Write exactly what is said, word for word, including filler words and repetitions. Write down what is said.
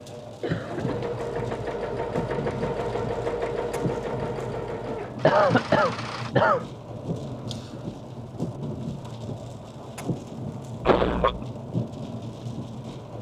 (no speech)